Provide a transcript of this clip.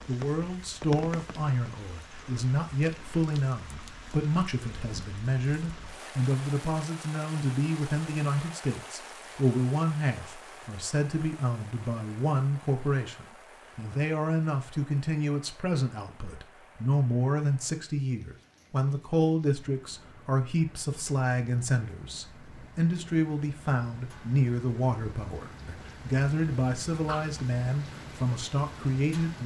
The world's store of iron ore is not yet fully known, but much of it has been measured, and of the deposits known to be within the United States, over 1/2 are said to be owned by one corporation, and they are enough to continue its present output no more than 60 years. When the coal districts are heaps of slag and cinders, industry will be found near the water power, gathered by civilized man from a stock created